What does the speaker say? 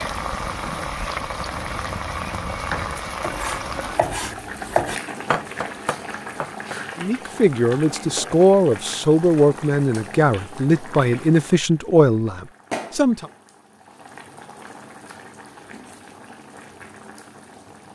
A neat figure amidst a score of sober workmen in a garret lit by an inefficient oil lamp. Sometimes